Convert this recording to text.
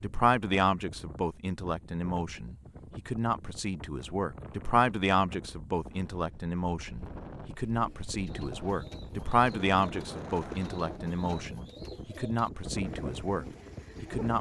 Deprived of the objects of both intellect and emotion, he could not proceed to his work. Deprived of the objects of both intellect and emotion, he could not proceed to his work. Deprived of the objects of both intellect and emotion, he could not proceed to his work. He could not